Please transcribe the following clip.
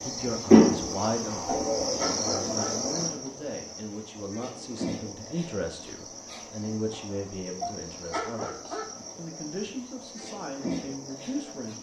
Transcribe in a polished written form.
Keep your eyes wide open. There is not a wonderful day in which you will not see something to interest you, and in which you may be able to interest others. In the conditions of society, a reduced rent